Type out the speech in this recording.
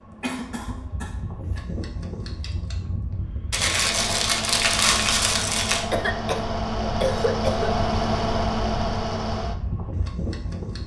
(no speech)